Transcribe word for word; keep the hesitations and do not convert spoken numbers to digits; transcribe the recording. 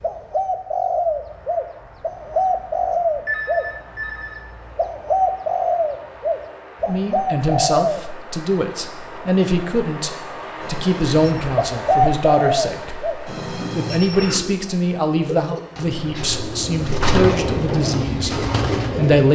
me and himself to do it, and if he couldn't, to keep his own counsel for his daughter's sake. If anybody speaks to me, I'll leave the, the heaps seemed purged of the disease, and I lay